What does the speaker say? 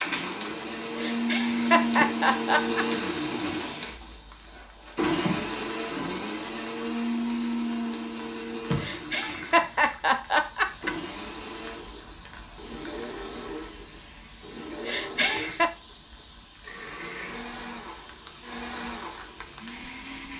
(no speech)